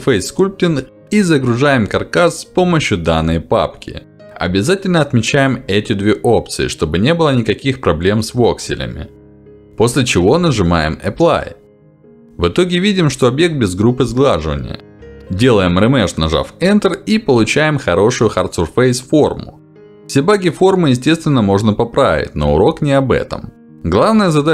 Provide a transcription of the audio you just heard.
Face Sculpting и загружаем каркас с помощью данной папки. Обязательно отмечаем эти две опции, чтобы не было никаких проблем с вокселями. После чего нажимаем Apply. В итоге видим, что объект без группы сглаживания. Делаем Remesh, нажав Enter, и получаем хорошую Hard Surface форму. Все баги формы, естественно, можно поправить, но урок не об этом. Главная задача